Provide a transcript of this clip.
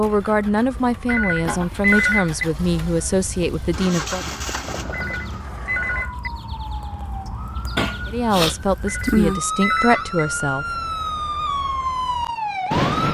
will regard none of my family as on friendly terms with me who associate with the Dean of Lady Alice felt this to be a distinct threat to herself.